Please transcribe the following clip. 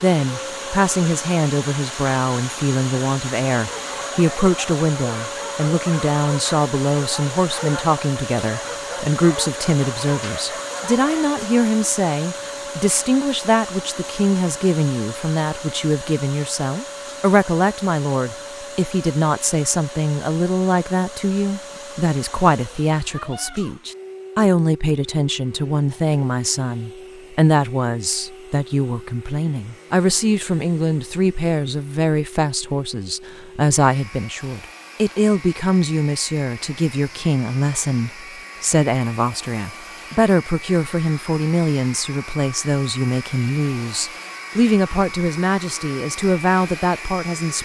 Then, passing his hand over his brow and feeling the want of air, he approached a window, and looking down saw below some horsemen talking together, and groups of timid observers. Did I not hear him say, "Distinguish that which the king has given you from that which you have given yourself"? Recollect, my lord, if he did not say something a little like that to you. That is quite a theatrical speech. I only paid attention to one thing, my son, and that was that you were complaining. I received from England 3 pairs of very fast horses, as I had been assured. It ill becomes you, monsieur, to give your king a lesson, said Anne of Austria. Better procure for him 40 millions to replace those you make him lose. Leaving a part to his majesty is to avow that that part has inspired